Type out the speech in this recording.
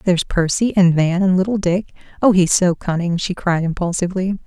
There's Percy and Van and little Dick. Oh, he's so cunning, she cried impulsively.